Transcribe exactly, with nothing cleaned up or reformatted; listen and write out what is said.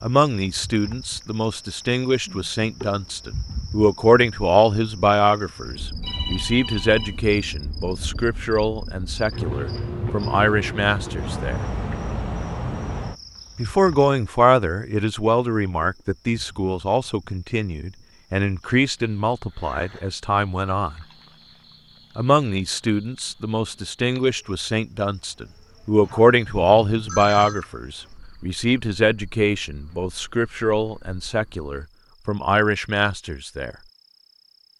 Among these students, the most distinguished was Saint Dunstan, who, according to all his biographers, received his education, both scriptural and secular, from Irish masters there. Before going farther, it is well to remark that these schools also continued and increased and multiplied as time went on. Among these students, the most distinguished was Saint Dunstan, who, according to all his biographers, received his education, both scriptural and secular, from Irish masters there.